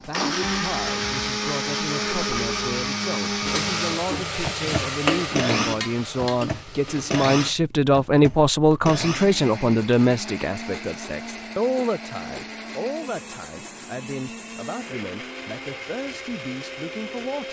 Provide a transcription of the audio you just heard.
Backlit cars. This has brought us in a controversy of its own. This is a larger picture of the new human body and so on. Gets its mind shifted off any possible concentration upon the domestic aspect of sex. All the time, I've been about women like a thirsty beast looking for water.